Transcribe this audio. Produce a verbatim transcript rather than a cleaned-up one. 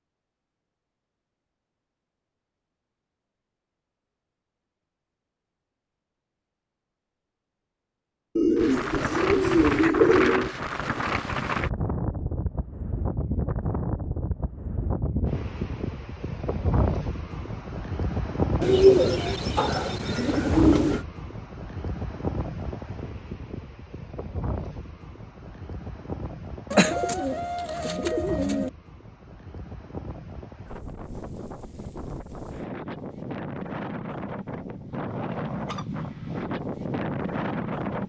(no speech)